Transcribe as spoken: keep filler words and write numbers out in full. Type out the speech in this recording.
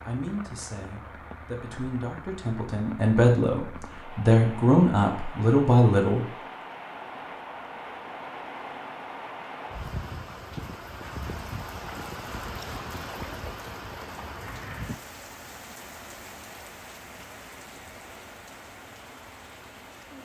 I mean to say that between Doctor Templeton and Bedloe, they're grown up little by little.